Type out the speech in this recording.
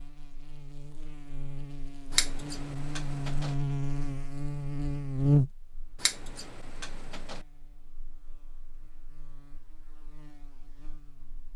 (no speech)